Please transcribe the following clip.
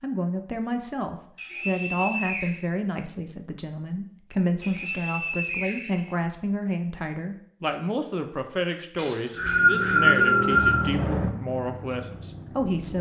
I'm going up there myself, so that it all happens very nicely," said the gentleman, commencing to start off briskly, and grasping her hand tighter. Like most of the prophetic stories, this narrative teaches deeper moral lessons. "Oh, he's so